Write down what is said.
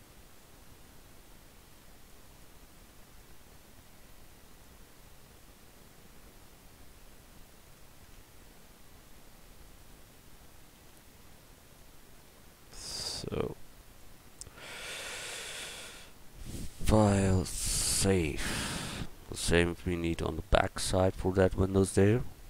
So file save, the same we need on the back side for that Windows there.